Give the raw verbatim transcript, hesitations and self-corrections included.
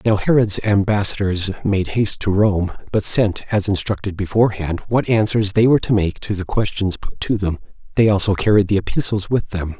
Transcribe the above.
Now Herod's ambassadors made haste to Rome, but sent, as instructed beforehand, what answers they were to make to the questions put to them. They also carried the epistles with them.